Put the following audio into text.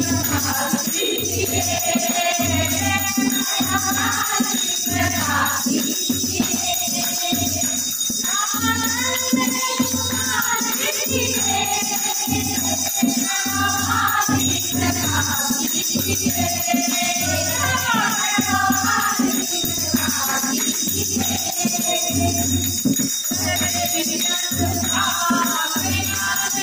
(no speech)